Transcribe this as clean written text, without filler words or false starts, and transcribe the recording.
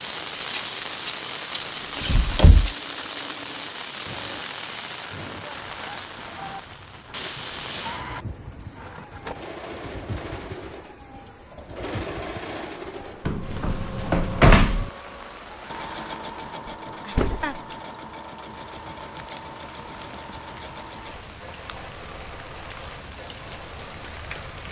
(no speech)